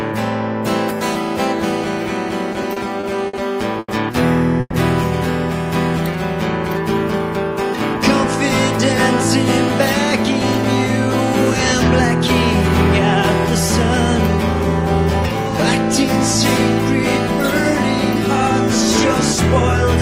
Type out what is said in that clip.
(no speech)